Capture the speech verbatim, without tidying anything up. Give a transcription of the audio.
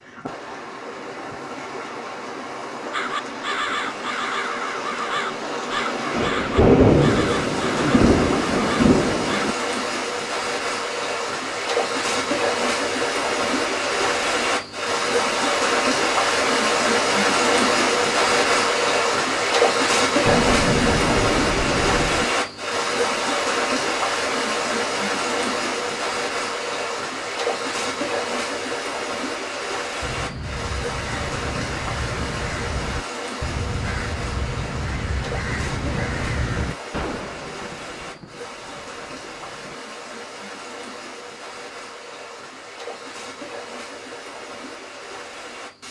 (no speech)